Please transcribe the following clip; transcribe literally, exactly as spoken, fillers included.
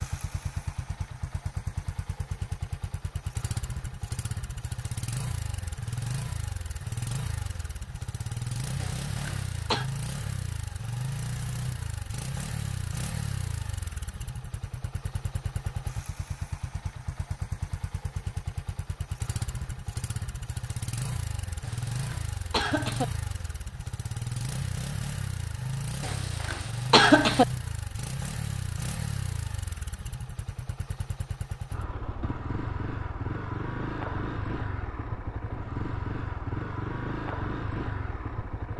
(no speech)